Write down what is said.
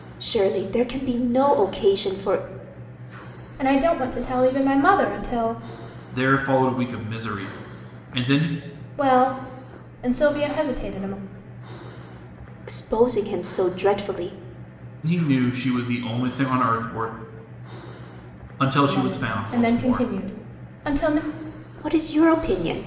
Surely there can be no occasion for... And I don't want to tell even my mother until... There followed a week of misery. And then... Well, and Sylvia hesitated a moment. Exposing him so dreadfully. He knew she was the only thing on earth worth... Until she was found. And then continued. Until now. What is your opinion?